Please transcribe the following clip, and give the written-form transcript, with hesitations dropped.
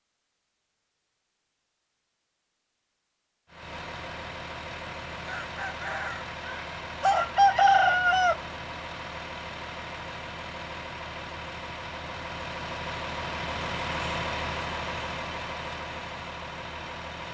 (no speech)